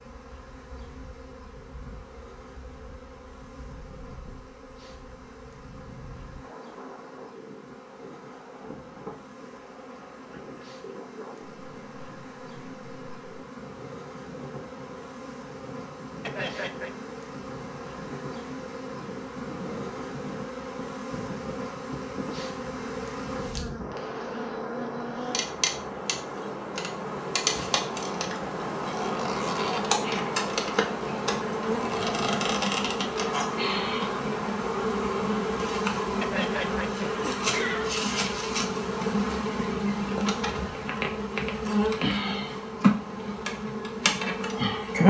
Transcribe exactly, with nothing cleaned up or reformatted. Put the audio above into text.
Okay.